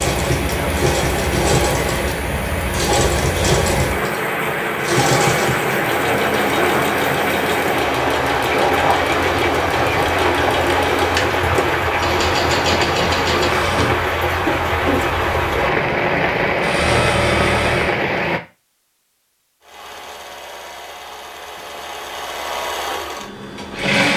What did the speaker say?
(no speech)